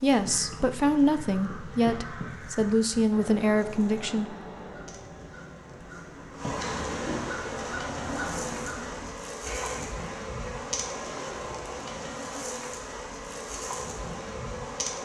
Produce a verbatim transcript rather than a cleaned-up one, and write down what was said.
Yes, but found nothing, yet, said Lucien with an air of conviction.